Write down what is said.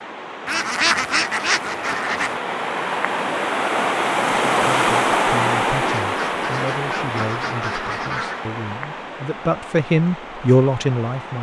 That but for him, your lot in life might